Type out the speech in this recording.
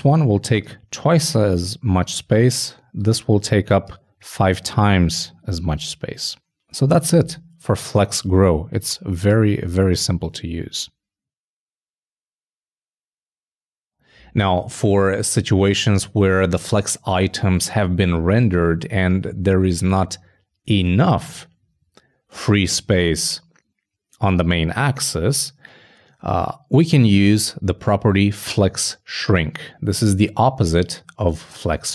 one will take twice as much space. This will take up 5 times as much space. So that's it for Flex Grow. It's very, very simple to use. Now, for situations where the Flex items have been rendered and there is not enough free space on the main axis, we can use the property Flex Shrink. This is the opposite of Flex